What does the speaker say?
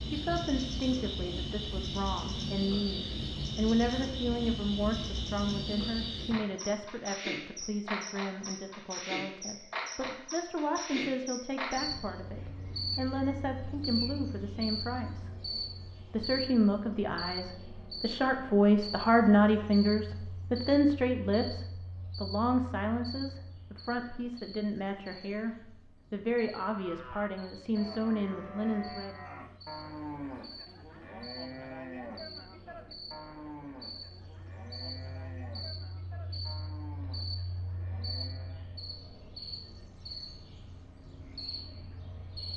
She felt instinctively that this was wrong and mean, and whenever the feeling of remorse was strong within her, she made a desperate effort to please her grim and difficult relative. But Mr. Watson says he'll take back part of it, and let us have pink and blue for the same price. The searching look of the eyes, the sharp voice, the hard knotty fingers, the thin straight lips, the long silences, the front piece that didn't match her hair, the very obvious parting that seemed sewn in with linen thread.